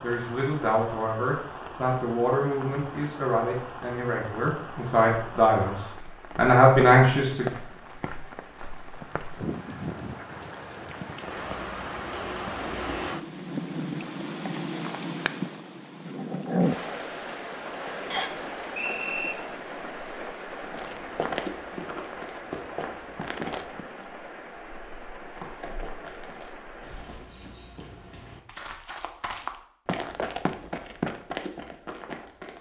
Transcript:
There is little doubt, however, that the water movement is erratic and irregular inside the islands, and I have been anxious to